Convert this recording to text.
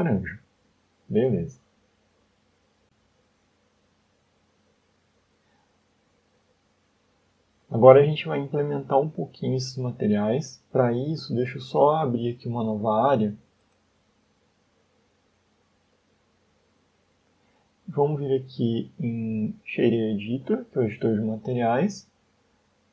laranja. Beleza. Agora a gente vai implementar um pouquinho esses materiais. Para isso, deixa eu só abrir aqui uma nova área. Vamos vir aqui em Shade Editor, que é o editor de materiais.